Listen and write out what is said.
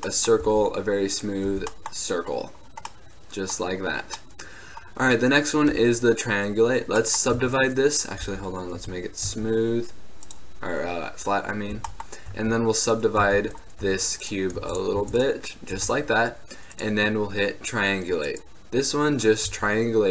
a circle, a very smooth circle, just like that. Alright, the next one is the triangulate. Let's subdivide this. Actually, hold on, let's make it smooth, or flat, I mean. And then we'll subdivide this cube a little bit, just like that. And then we'll hit triangulate. This one just triangulates